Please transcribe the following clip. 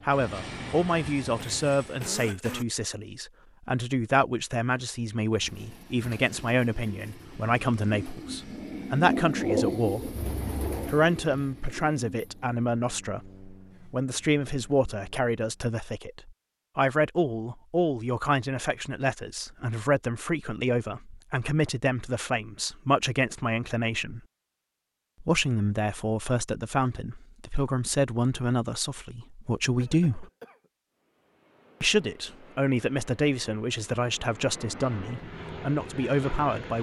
However, all my views are to serve and save the two Sicilies, and to do that which their majesties may wish me, even against my own opinion, when I come to Naples. And that country is at war. Tarentum pertransivit anima nostra, when the stream of his water carried us to the thicket. I have read all your kind and affectionate letters, and have read them frequently over, and committed them to the flames, much against my inclination. Washing them, therefore, first at the fountain, the pilgrims said one to another softly, "What shall we do?" "Should it, only that Mr. Davison wishes that I should have justice done me, and not to be overpowered by